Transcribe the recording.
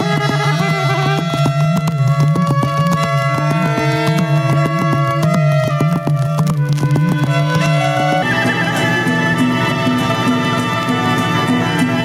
(no speech)